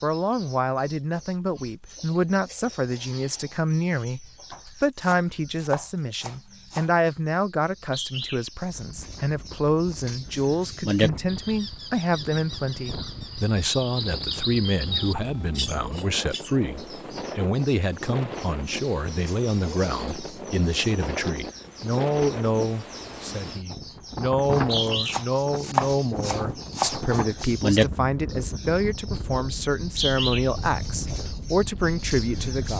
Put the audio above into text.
For a long while I did nothing but weep, and would not suffer the genius to come near me. But time teaches us submission, and I have now got accustomed to his presence, and if clothes and jewels could content me, I have them in plenty." Then I saw that the 3 men who had been bound were set free, and when they had come on shore they lay on the ground in the shade of a tree. "No," said he, "no more." Primitive peoples defined it as failure to perform certain ceremonial acts, or to bring tribute to the gods.